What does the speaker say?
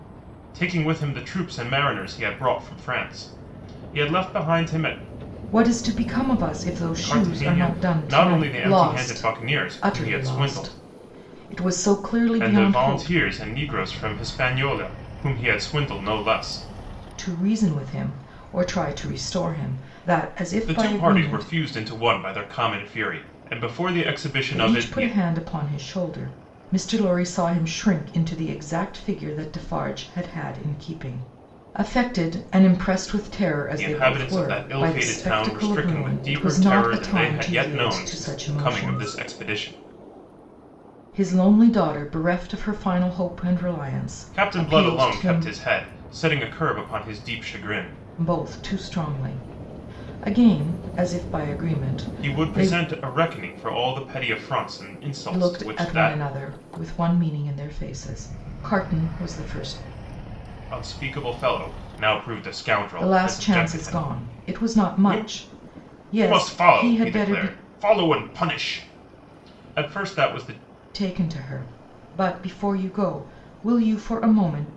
taking with him the troops and mariners he had brought from France. He had left behind him at... What is to become of us if those shoes are not done tonight? Not only the empty-handed buccaneers whom he had swindled, it was so clearly beyond hope, and the volunteers and Negroes from Hispaniola whom he had swindled no less. To reason with him, or try to restore him, that, as if by agreement... The two parties were fused into one by their common fury, and before the exhibition of it... Each put a hand upon his shoulder. Mr. Lorry saw him shrink into the exact figure that Defarge had had in keeping. Affected and impressed with terror as they both were, of that ill-fated town were stricken with deeper terror than they had yet known since the coming of this expedition. His lonely daughter, bereft of her final hope and reliance, Captain Blood alone kept his head, setting a curb upon his deep chagrin. Both too strongly. Again, as if by agreement, he would present a reckoning for all the petty affronts and insults looked which at one another with one meaning in their faces. Carton was the first unspeakable fellow, now proved a scoundrel. The last chance is gone. It was not much. Yes, you must follow, he declared. Follow and punish. At first that was the... Taken to her. But before you go, will you for a moment